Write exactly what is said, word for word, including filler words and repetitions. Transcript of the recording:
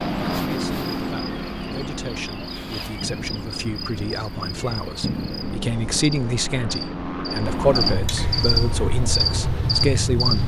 Vegetation, with the exception of a few pretty alpine flowers, became exceedingly scanty, and of quadrupeds, birds or insects, scarcely one